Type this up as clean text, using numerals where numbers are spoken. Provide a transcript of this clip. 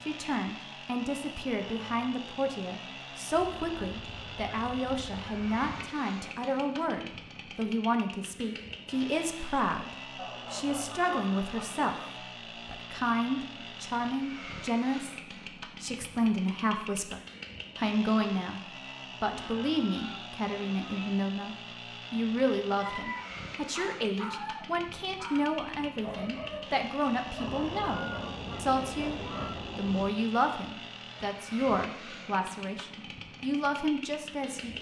She turned and disappeared behind the portiere so quickly that Alyosha had not time to utter a word, though he wanted to speak. She is proud. She is struggling with herself, but kind, charming, generous, she explained in a half-whisper. I am going now, but believe me, Katerina Ivanovna, you really love him. At your age, one can't know everything that grown-up people know. Salts you, the more you love him. That's your laceration. You love him just as he